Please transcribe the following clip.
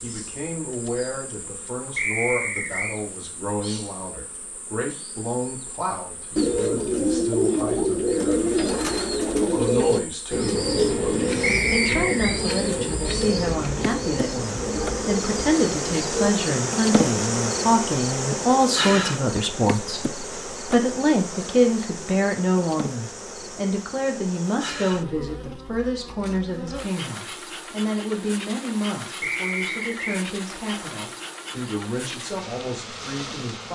He became aware that the furnace roar of the battle was growing louder. Great blown clouds floated in the still heights of the air before. The noise, too, was growing. They tried not to let each other see how unhappy they were, and pretended to take pleasure in hunting and talking and all sorts of other sports. But at length the kitten could bear it no longer, and declared that he must go and visit the furthest corners of his kingdom, and that it would be many months before he should return to his capital. The wrench itself almost freed him.